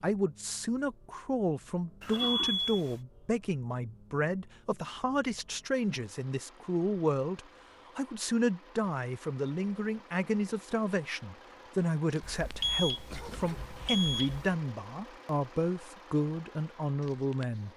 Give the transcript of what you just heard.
I would sooner crawl from door to door, begging my bread of the hardest strangers in this cruel world. I would sooner die from the lingering agonies of starvation than I would accept help from Henry Dunbar. Are both good and honourable men.